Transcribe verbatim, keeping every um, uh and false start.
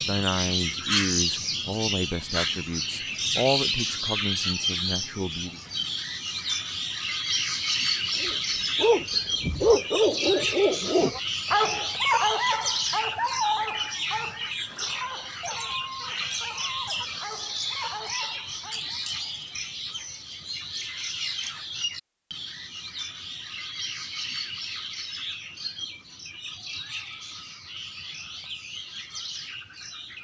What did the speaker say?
thine eyes, ears, all thy best attributes, all that takes cognizance of natural beauty.